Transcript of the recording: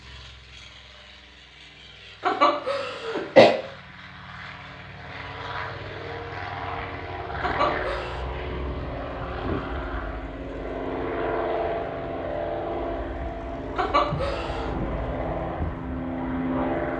(no speech)